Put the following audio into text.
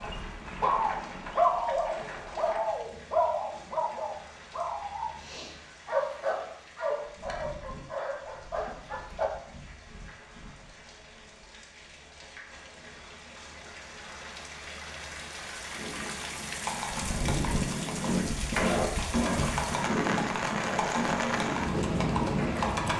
(no speech)